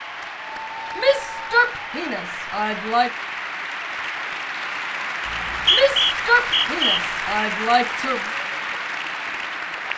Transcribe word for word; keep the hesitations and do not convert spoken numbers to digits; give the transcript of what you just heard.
Mister Penis, I'd like... Mister Penis, I'd like to...